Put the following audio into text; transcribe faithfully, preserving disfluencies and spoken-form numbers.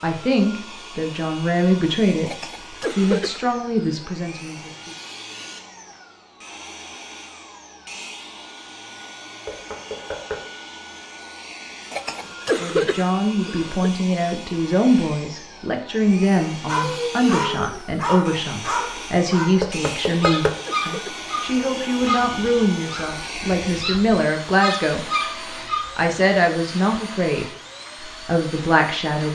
I think that John rarely betrayed it. He had strong levers presenting him with or that John would be pointing it out to his own boys, lecturing them on undershot and overshot, as he used to lecture me. She hoped you would not ruin yourself, like Mister Miller of Glasgow. I said I was not afraid of the black shadow